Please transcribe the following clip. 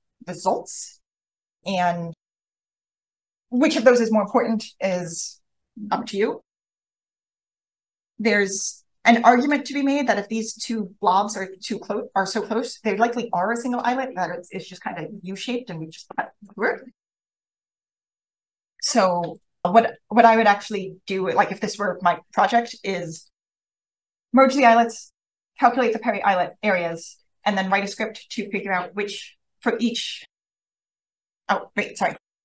results, and which of those is more important is up to you. There's an argument to be made that if these two blobs are so close, they likely are a single islet, that it's just kind of U-shaped and we just cut through it. So what I would actually do, like if this were my project, is merge the islets, calculate the peri-islet areas, and then write a script to figure out which for each. Oh, wait, sorry.